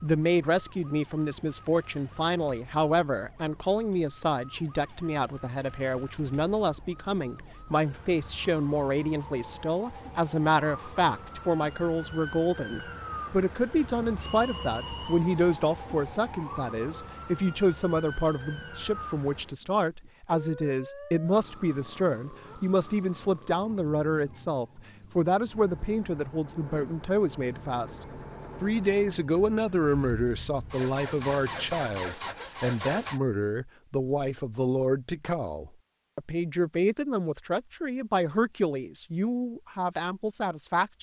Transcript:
The maid rescued me from this misfortune finally, however, and calling me aside, she decked me out with a head of hair which was nonetheless becoming. My face shone more radiantly still, as a matter of fact, for my curls were golden. But it could be done in spite of that, when he dozed off for a second, that is, if you chose some other part of the ship from which to start. As it is, it must be the stern. You must even slip down the rudder itself, for that is where the painter that holds the boat in tow is made fast. 3 days ago another murderer sought the life of our child, and that murderer the wife of the Lord Tikal. Paid your faith in them with treachery. By Hercules, you have ample satisfaction.